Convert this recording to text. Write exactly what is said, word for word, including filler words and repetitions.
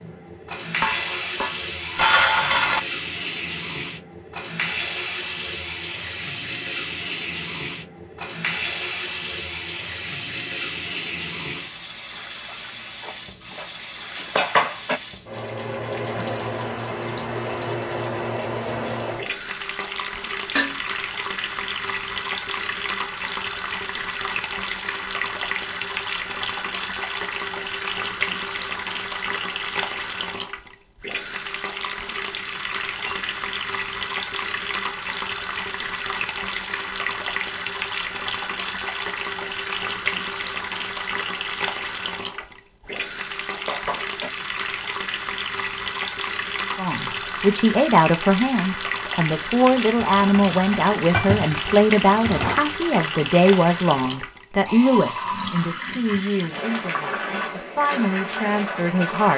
which he ate out of her hand, and the poor little animal went out with her and played about as happy as the day was long. That Louis, in this two years' interval, finally transferred his heart